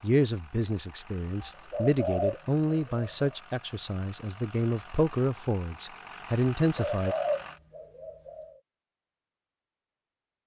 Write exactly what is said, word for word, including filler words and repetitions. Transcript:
Years of business experience, mitigated only by such exercise as the game of poker affords, had intensified